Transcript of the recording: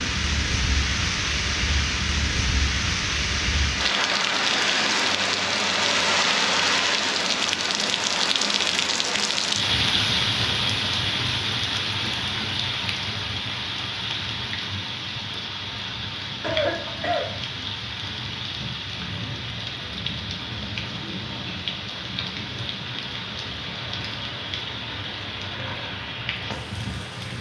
(no speech)